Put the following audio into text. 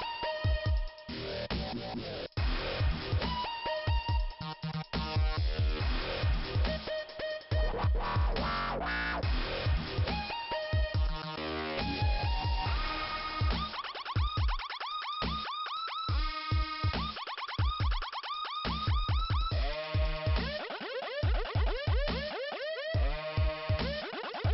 (no speech)